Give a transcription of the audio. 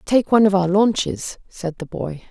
"Take one of our launches," said the boy.